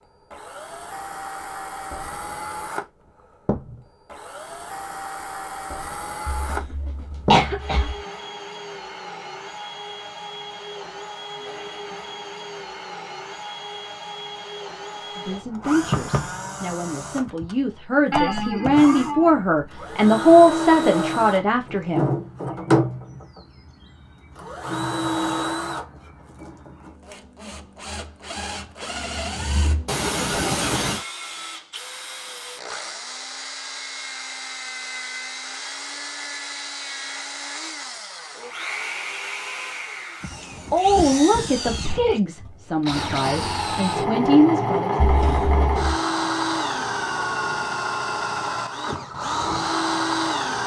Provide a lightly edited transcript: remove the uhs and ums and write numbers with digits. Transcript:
These adventures. Now when the simple youth heard this, he ran before her, and the whole 7 trotted after him. Oh, look at the pigs! Someone cried, and Squinty and his brothers